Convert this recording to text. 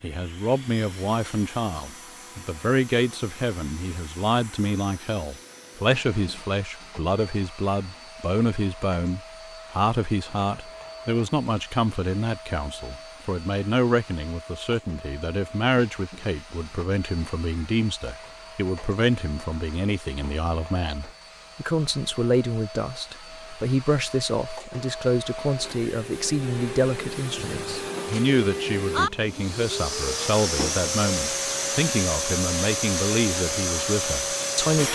He has robbed me of wife and child. At the very gates of heaven he has lied to me like hell. Flesh of his flesh, blood of his blood, bone of his bone, heart of his heart. There was not much comfort in that counsel, for it made no reckoning with the certainty that if marriage with Kate would prevent him from being Deemster, it would prevent him from being anything in the Isle of Man. The contents were laden with dust, but he brushed this off and disclosed a quantity of exceedingly delicate instruments. He knew that she would be taking her supper at Selby at that moment, thinking of him and making believe that he was with her. Tiny